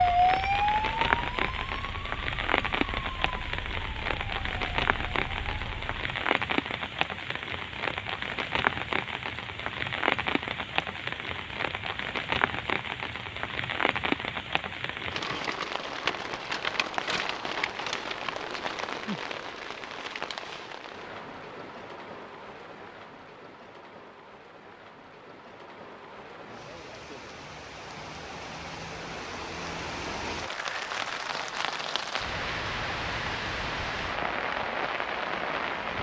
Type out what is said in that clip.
(no speech)